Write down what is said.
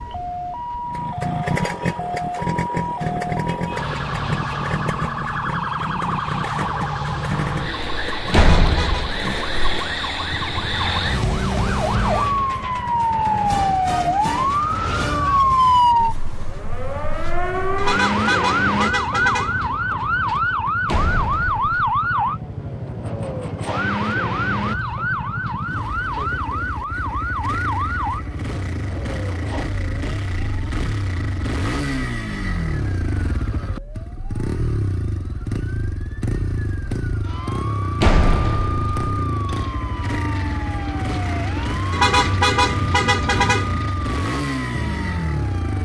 (no speech)